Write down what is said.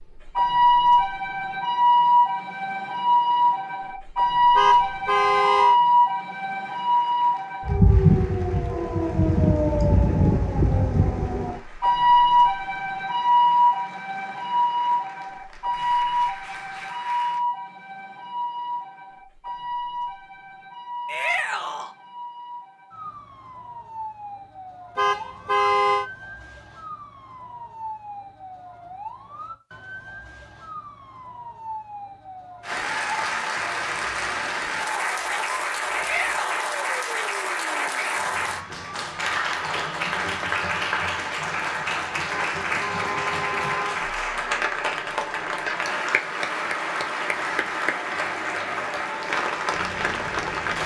(no speech)